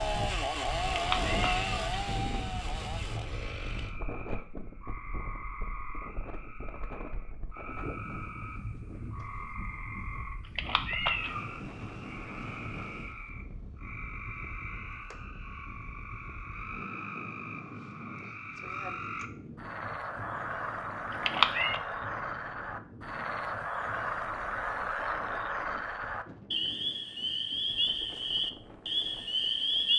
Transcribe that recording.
(no speech)